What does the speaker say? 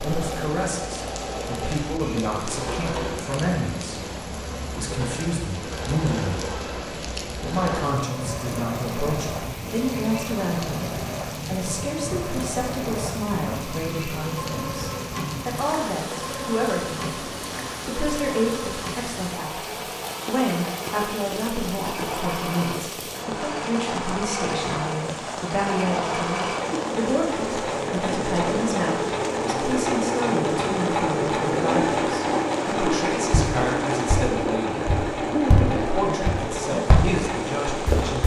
almost caresses from people of the opposite people, from enemies. This confused me, wounded me. But my conscience did not reproach me. Then he glanced around him, and a scarcely perceptible smile played upon his lips. At all events, whoever he was, the prisoner aged an excellent hour. When, after a rapid walk of 20 minutes, the court reached the police station near the barriere, the door closed, and as a pipe in his mouth, was pacing slowly between the corridors and the gardens. He portrays his characters instead of labor. The portrait itself is the judgment.